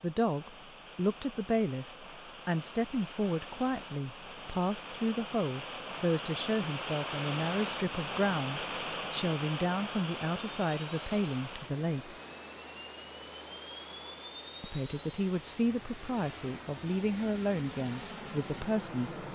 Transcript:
The dog looked at the bailiff, and stepping forward quietly, passed through the hole so as to show himself on the narrow strip of ground shelving down from the outer side of the paling to the lake. He anticipated that he would see the propriety of leaving her alone again with the person